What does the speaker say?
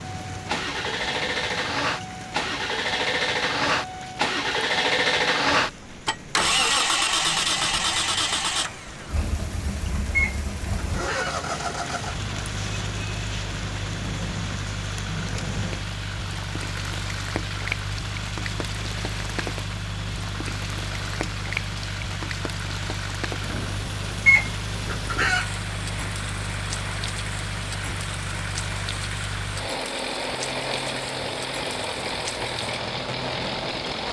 (no speech)